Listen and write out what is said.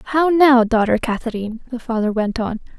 "How now, daughter Catherine?" the father went on.